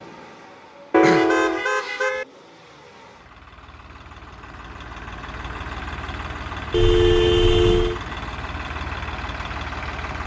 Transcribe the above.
(no speech)